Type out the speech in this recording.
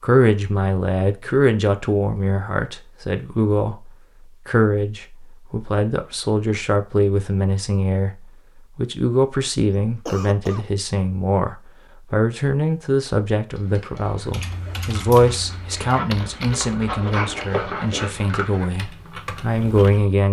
"Courage, my lad, courage ought to warm your heart," said Ugo. "Courage," replied the soldier sharply with a menacing air, which Ugo, perceiving, prevented his saying more, by returning to the subject of the carousal. His voice, his countenance instantly convinced her, and she fainted away. "I am going again,"